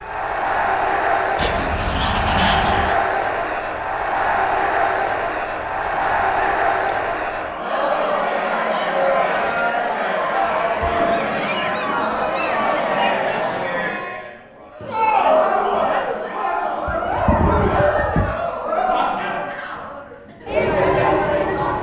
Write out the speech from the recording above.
(no speech)